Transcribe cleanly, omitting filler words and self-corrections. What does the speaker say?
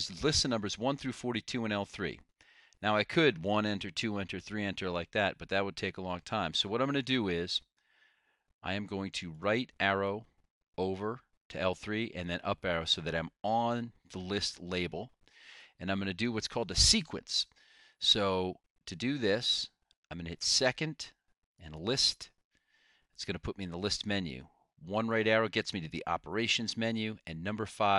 list the numbers 1 through 42 in L3. Now I could 1 enter, 2 enter, 3 enter like that, but that would take a long time. So what I'm going to do is I am going to right arrow over to L3 and then up arrow so that I'm on the list label. And I'm going to do what's called a sequence. So to do this, I'm going to hit second and list. It's going to put me in the list menu. 1 right arrow gets me to the operations menu, and number 5